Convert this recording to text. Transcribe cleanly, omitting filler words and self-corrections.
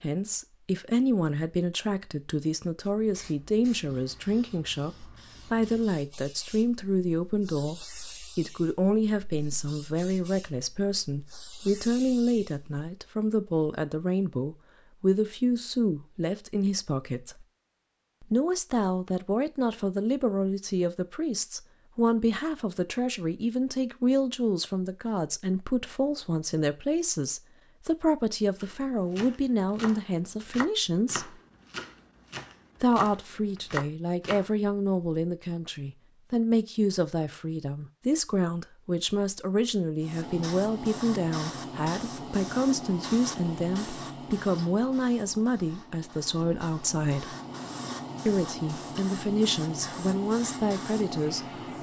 Hence, if anyone had been attracted to this notoriously dangerous drinking shop by the light that streamed through the open door, it could only have been some very reckless person returning late at night from the ball at the Rainbow, with a few sous left in his pocket. Knowest thou that were it not for the liberality of the priests, who on behalf of the treasury even take real jewels from the gods and put false ones in their places, the property of the pharaoh would be now in the hands of Phœnicians? Thou art free to-day, like every young noble in the country, then make use of thy freedom. This ground, which must originally have been well beaten down, had, by constant use and damp, become well nigh as muddy as the soil outside. Purity and the Phœnicians, when once thy creditors,